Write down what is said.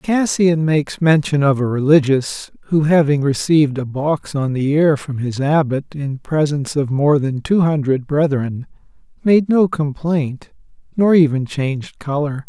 Cassian makes mention of a religious who, having received a box on the ear from his abbot in presence of more than 200 brethren, made no complaint, nor even changed color.